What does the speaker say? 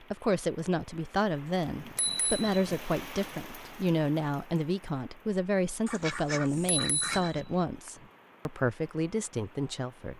Of course, it was not to be thought of then, but matters are quite different, you know now, and the Vicomte, who was a very sensible fellow in the main, saw it at once. More perfectly distinct than Chelford.